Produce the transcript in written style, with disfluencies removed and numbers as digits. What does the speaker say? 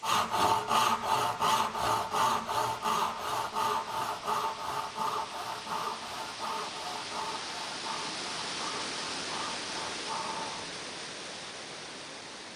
(no speech)